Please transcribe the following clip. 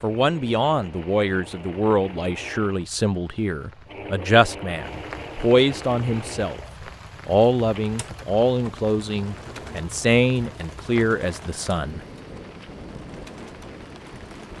For one beyond the warriors of the world lies surely symboled here, a just man, poised on himself, all-loving, all-enclosing, and sane and clear as the sun.